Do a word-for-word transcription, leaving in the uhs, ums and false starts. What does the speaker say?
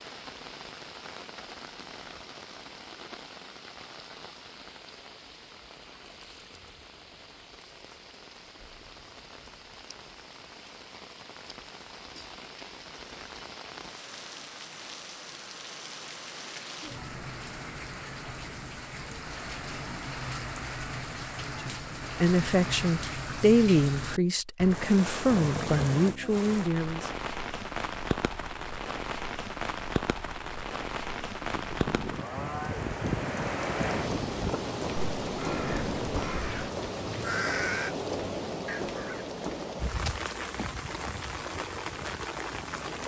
An affection daily increased and confirmed by mutual endearments.